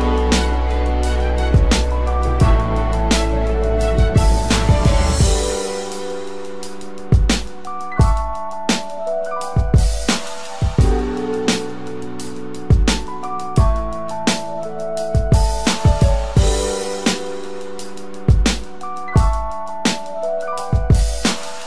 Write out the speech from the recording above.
(no speech)